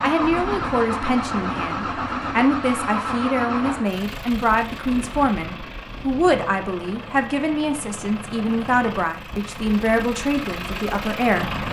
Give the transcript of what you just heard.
I had nearly a quarter's pension in hand, and with this I feed Erwin as maid and bribe the Queen's foreman, who would, I believe, have given me assistance even without a bribe, to reach the invariable trade winds of the upper air.